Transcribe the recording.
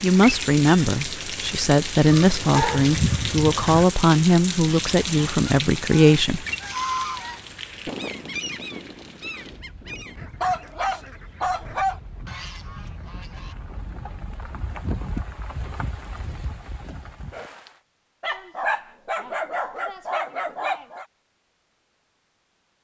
"You must remember," she said, "that in this offering you will call upon him who looks at you from every creation."